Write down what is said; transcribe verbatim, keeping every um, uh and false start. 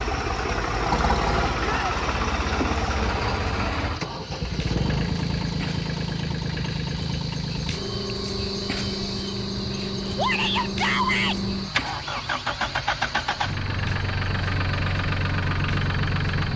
(no speech)